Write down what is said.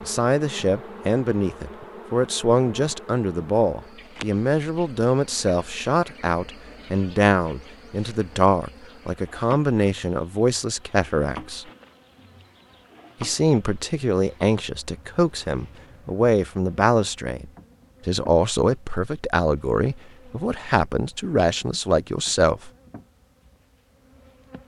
side of the ship and beneath it, for it swung just under the ball. The immeasurable dome itself shot out and down into the dark like a combination of voiceless cataracts. He seemed particularly anxious to coax him away from the balustrade. "It is also a perfect allegory of what happens to rationalists like yourself."